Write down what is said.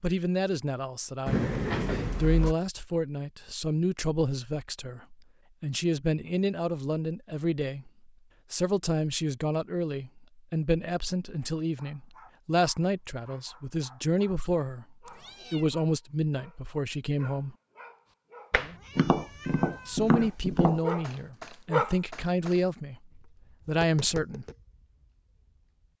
But even that is not all, said I. During the last fortnight some new trouble has vexed her, and she has been in and out of London every day. Several times she has gone out early, and been absent until evening. Last night, Traddles, with this journey before her, it was almost midnight before she came home. So many people know me here, and think kindly of me, that I am certain